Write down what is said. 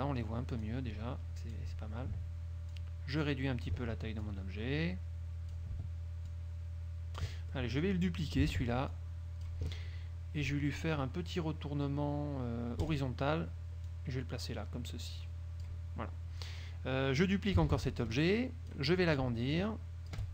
Là, on les voit un peu mieux déjà, c'est pas mal. Je réduis un petit peu la taille de mon objet. Allez, je vais le dupliquer celui-là. Et je vais lui faire un petit retournement horizontal. Je vais le placer là, comme ceci. Voilà. Je duplique encore cet objet. Je vais l'agrandir.